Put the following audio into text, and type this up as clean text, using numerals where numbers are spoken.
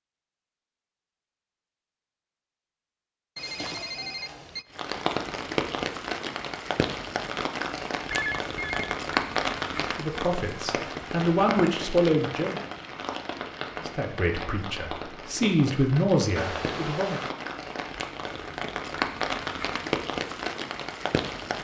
The prophets, and the one which swallowed Job. Is that great preacher, seized with nausea, with vomit?